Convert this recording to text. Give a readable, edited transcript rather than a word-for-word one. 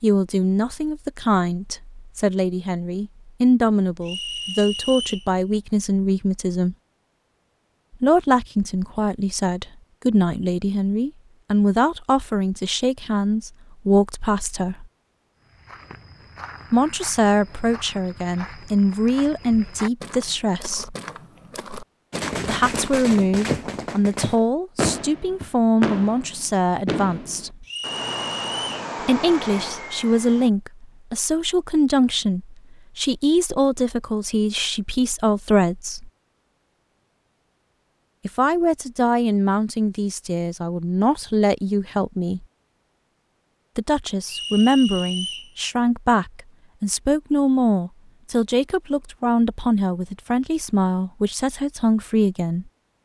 "You will do nothing of the kind," said Lady Henry, indomitable, though tortured by weakness and rheumatism. Lord Lackington quietly said, "Good night, Lady Henry," and without offering to shake hands, walked past her. Montresor approached her again, in real and deep distress. The hats were removed, and the tall, stooping form of Montresor advanced. In English, she was a link, a social conjunction. She eased all difficulties, she pieced all threads. "If I were to die in mounting these stairs, I would not let you help me." The Duchess, remembering, shrank back, and spoke no more, till Jacob looked round upon her with a friendly smile which set her tongue free again.